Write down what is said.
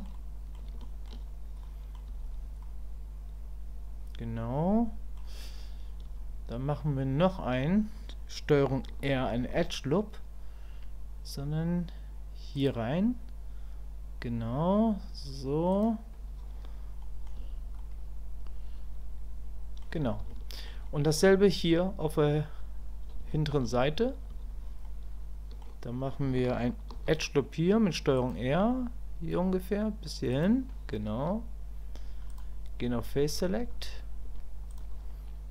Genau. Dann machen wir noch ein Steuerung R, ein Edge Loop, sondern hier rein. Genau, so. Genau. Und dasselbe hier auf der hinteren Seite. Dann machen wir ein Edge Loop hier mit Steuerung R, hier ungefähr, bis hierhin. Genau. Gehen auf Face Select.